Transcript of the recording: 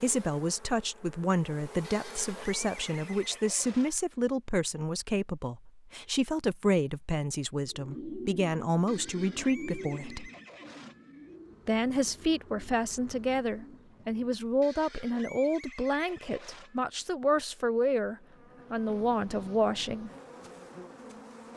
Isabel was touched with wonder at the depths of perception of which this submissive little person was capable. She felt afraid of Pansy's wisdom, began almost to retreat before it. Then his feet were fastened together, and he was rolled up in an old blanket, much the worse for wear and the want of washing.